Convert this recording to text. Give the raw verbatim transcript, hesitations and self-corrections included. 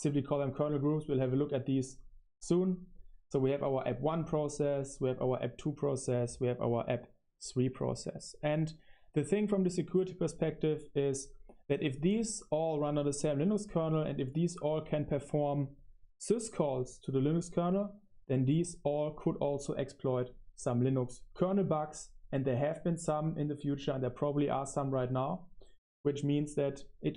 simply call them kernel groups. We'll have a look at these soon. So we have our app one process, we have our app two process, we have our app three process. And the thing from the security perspective is that if these all run on the same Linux kernel and if these all can perform syscalls to the Linux kernel, then these all could also exploit some Linux kernel bugs. And there have been some in the future, and there probably are some right now, which means that it